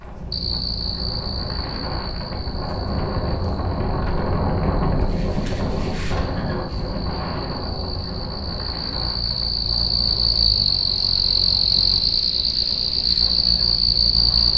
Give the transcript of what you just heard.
(no speech)